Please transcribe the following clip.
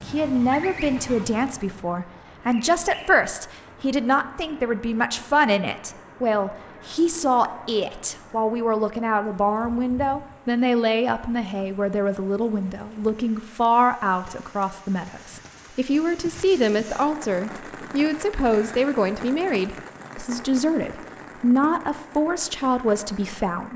He had never been to a dance before, and just at first he did not think there would be much fun in it. Well, he saw it while we were looking out of the barn window. Then they lay up in the hay where there was a little window looking far out across the meadows. If you were to see them at the altar, you would suppose they were going to be married. This is deserted. Not a forest child was to be found.